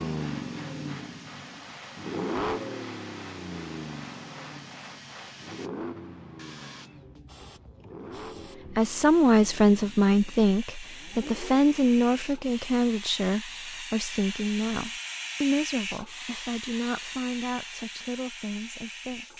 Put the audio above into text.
As some wise friends of mine think that the fens in Norfolk and Cambridgeshire are sinking now. I'll be miserable if I do not find out such little things as this.